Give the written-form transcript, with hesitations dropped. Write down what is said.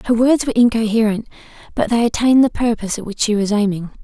Her words were incoherent, but they attained the purpose at which she was aiming.